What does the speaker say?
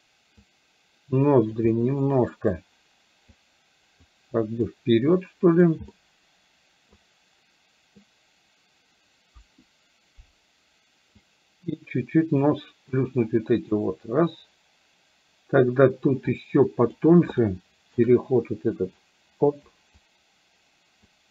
ноздри немножко как бы вперед, что ли. И чуть-чуть нос плюснуть вот эти вот. Раз. Тогда тут еще потоньше переход вот этот. Оп.